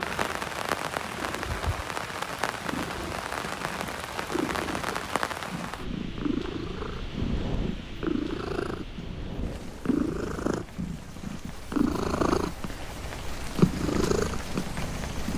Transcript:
(no speech)